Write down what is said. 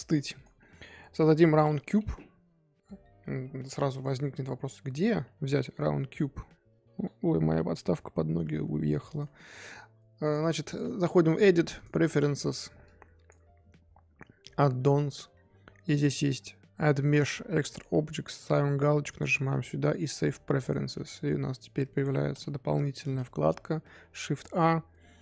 стыть. Создадим round cube. Сразу возникнет вопрос, где взять round cube? Ой, моя подставка под ноги уехала. Значит, заходим в Edit, Preferences, Add-ons. И здесь есть Add Mesh Extra Objects. Ставим галочку, нажимаем сюда и Save Preferences. И у нас теперь появляется дополнительная вкладка Shift-A.